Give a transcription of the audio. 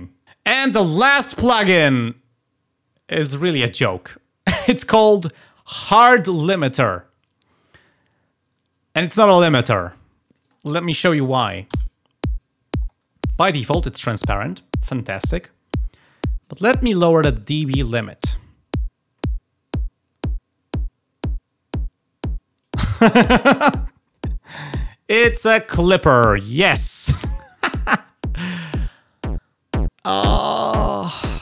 And the last plugin is really a joke. It's called Hard Limiter. And it's not a limiter. Let me show you why. By default, it's transparent. Fantastic. But let me lower the dB limit. It's a clipper, yes.